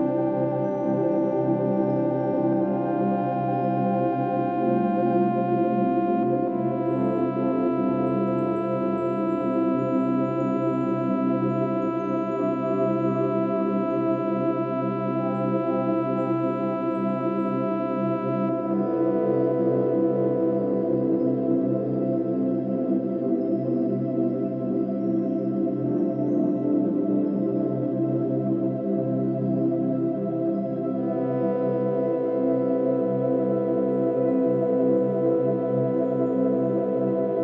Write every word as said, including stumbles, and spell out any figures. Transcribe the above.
(no speech)